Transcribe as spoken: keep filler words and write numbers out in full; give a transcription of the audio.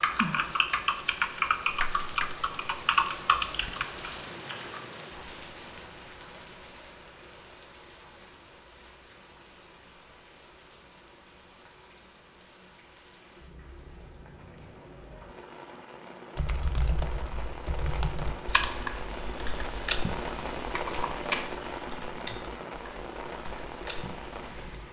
(no speech)